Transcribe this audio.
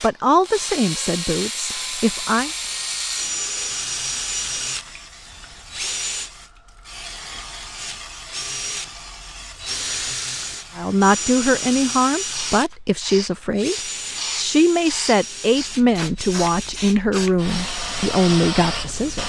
"But all the same," said Boots, "if I I'll not do her any harm, but if she's afraid, she may set 8 men to watch in her room." He only got the scissors.